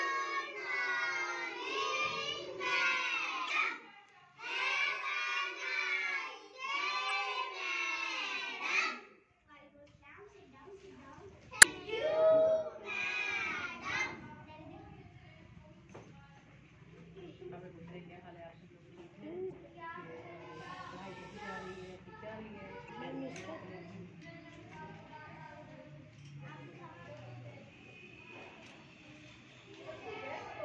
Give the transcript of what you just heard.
(no speech)